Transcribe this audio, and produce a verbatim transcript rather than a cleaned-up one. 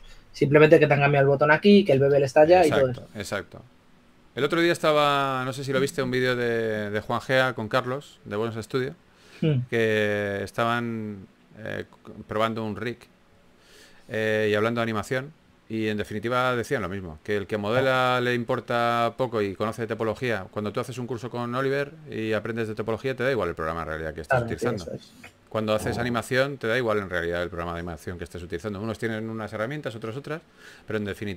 Simplemente que te han cambiado el botón aquí, que el Bevel está allá exacto, y todo eso. Exacto. El otro día estaba, no sé si lo viste, un vídeo de, de Juan Gea con Carlos, de Buenos Estudios, hmm. que estaban eh, probando un rig eh, y hablando de animación. Y en definitiva decían lo mismo, que el que modela le importa poco y conoce de topología. Cuando tú haces un curso con Oliver y aprendes de topología, te da igual el programa en realidad que estés utilizando. Cuando haces animación, te da igual en realidad el programa de animación que estés utilizando. Unos tienen unas herramientas, otros otras, pero en definitiva